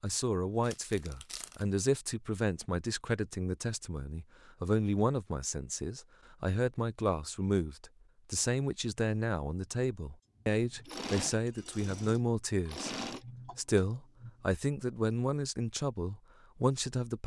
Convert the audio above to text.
I saw a white figure, and as if to prevent my discrediting the testimony of only one of my senses, I heard my glass removed, the same which is there now on the table. Age, they say that we have no more tears. Still, I think that when one is in trouble, one should have the